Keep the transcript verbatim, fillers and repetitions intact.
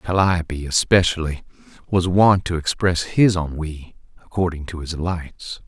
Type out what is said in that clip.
Calliope, especially, was wont to express his ennui according to his lights.